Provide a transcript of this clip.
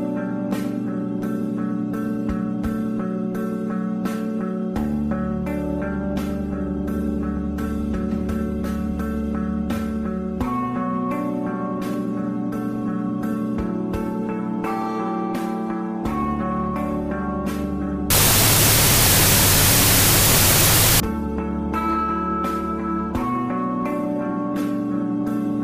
(no speech)